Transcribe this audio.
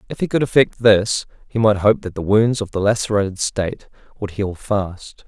If he could effect this, he might hope that the wounds of the lacerated state would heal fast.